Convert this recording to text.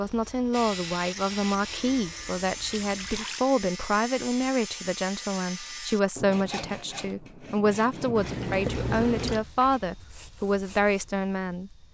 was-not-in-law, the wife of the Marquis, for that she had before been privately married to the gentleman she was so much attached to, and was afterwards afraid to own it to her father, who was a very stern man.